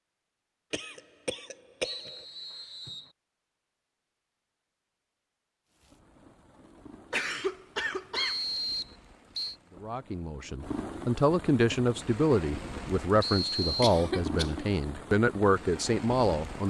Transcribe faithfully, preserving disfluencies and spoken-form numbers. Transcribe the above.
Rocking motion until a condition of stability with reference to the hull has been attained. Been at work at Saint Malo on